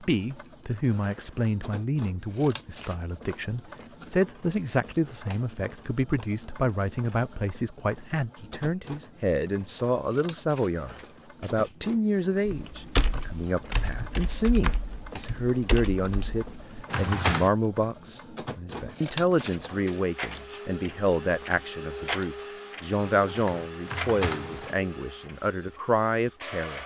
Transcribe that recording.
B, to whom I explained my leaning towards this style of diction, said that exactly the same effect could be produced by writing about places quite He turned his head and saw a little Savoyard, about 10 years of age, coming up the path and singing, his hurdy-gurdy on his hip and his marmot-box on his back. Intelligence reawakened and beheld that action of the brute. Jean Valjean recoiled with anguish and uttered a cry of terror.